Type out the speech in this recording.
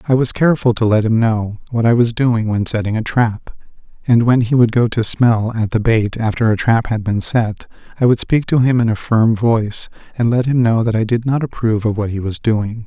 I was careful to let him know what I was doing when setting a trap, and when he would go to smell at the bait after a trap had been set, I would speak to him in a firm voice and let him know that I did not approve of what he was doing.